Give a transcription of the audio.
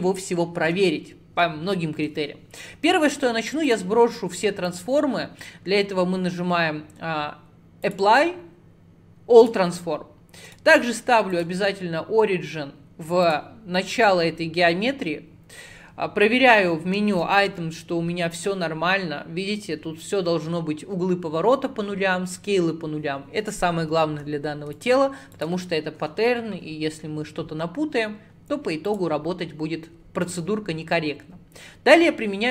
его всего проверить по многим критериям. Первое, что я начну, я сброшу все трансформы. Для этого мы нажимаем Apply, All Transform. Также ставлю обязательно Origin в начало этой геометрии. Проверяю в меню Items, что у меня все нормально. Видите, тут все должно быть углы поворота по нулям, скейлы по нулям. Это самое главное для данного тела, потому что это паттерн, и если мы что-то напутаем, то по итогу работать будет процедурка некорректно. Далее я применяю